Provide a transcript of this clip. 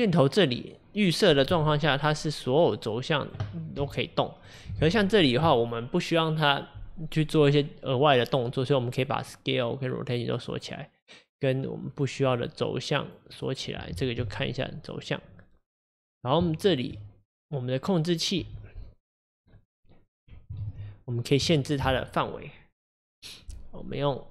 箭头这里预设的状况下，它是所有轴向都可以动。可是像这里的话，我们不需要它去做一些额外的动作，所以我们可以把 Scale 跟 Rotation 都锁起来，跟我们不需要的轴向锁起来。这个就看一下轴向。然后我们这里我们的控制器，我们可以限制它的范围。我们用